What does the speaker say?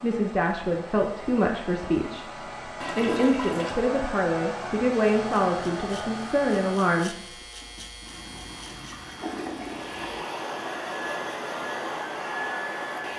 Mrs. Dashwood felt too much for speech, and instantly quitted the parlour to give way in solitude to the concern and alarm.